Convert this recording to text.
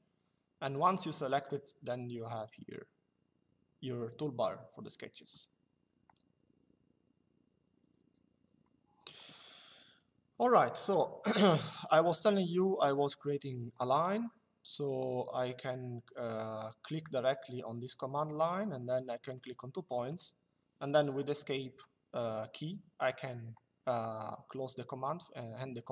And once you select it, then you have here your toolbar for the sketches. All right, so I was telling you I was creating a line, so I can click directly on this command line, and then I can click on 2 points, and then with escape key I can close the command and end the command.